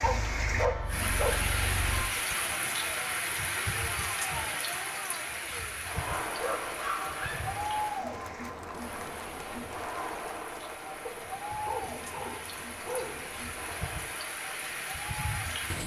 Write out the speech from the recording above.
(no speech)